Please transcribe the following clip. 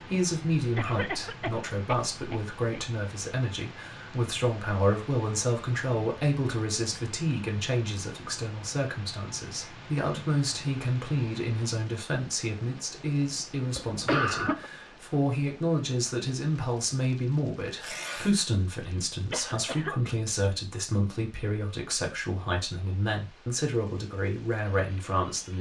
He is of medium height, not robust but with great nervous energy, with strong power of will and self-control, able to resist fatigue and changes of external circumstances. The utmost he can plead in his own defence, he admits, is irresponsibility, for he acknowledges that his impulse may be morbid. Houston, for instance, has frequently asserted this monthly periodic sexual heightening in men, a considerable degree rarer in France than